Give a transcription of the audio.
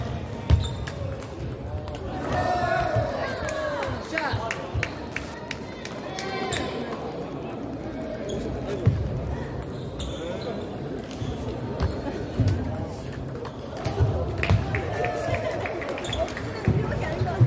(no speech)